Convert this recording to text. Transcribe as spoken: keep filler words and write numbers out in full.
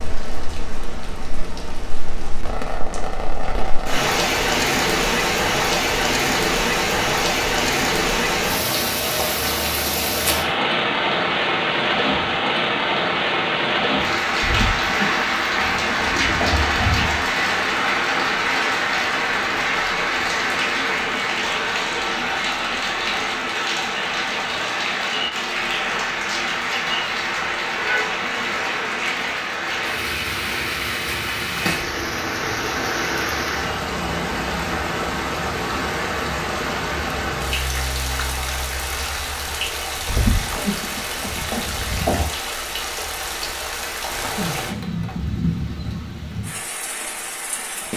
(no speech)